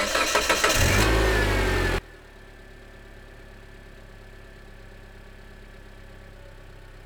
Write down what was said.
(no speech)